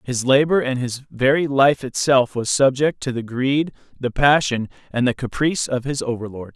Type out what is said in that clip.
His labor and his very life itself was subject to the greed, the passion, and the caprice of his overlord.